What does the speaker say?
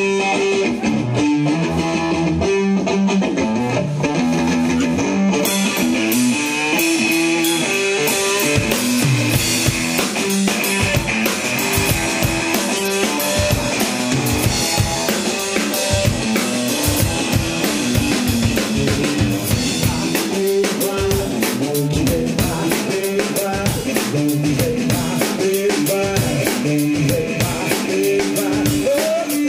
(no speech)